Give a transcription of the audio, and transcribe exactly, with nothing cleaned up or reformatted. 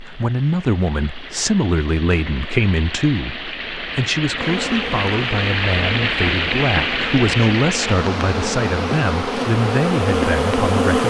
when another woman, similarly laden, came in too, and she was closely followed by a man in faded black, who was no less startled by the sight of them than they had been upon the wreck